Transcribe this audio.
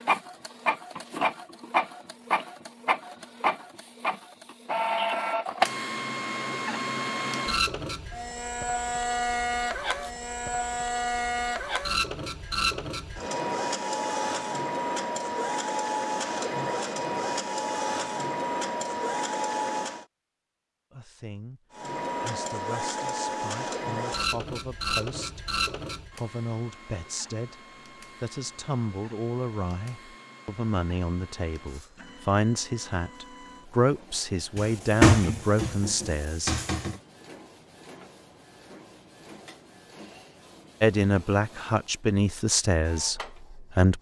Thing as the rusty spike on the top of a post of an old bedstead that has tumbled all awry. The money on the table, finds his hat, gropes his way down the broken stairs. Bed in a black hutch beneath the stairs, and